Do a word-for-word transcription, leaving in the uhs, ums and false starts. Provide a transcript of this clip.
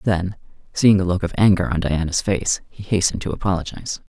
Then, seeing the look of anger on Diana's face, he hastened to apologize.